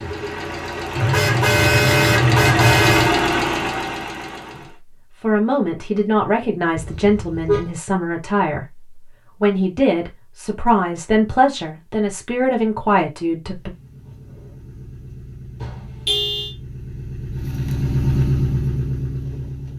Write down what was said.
For a moment he did not recognize the gentleman in his summer attire. When he did, surprise, then pleasure, then a spirit of inquietude took the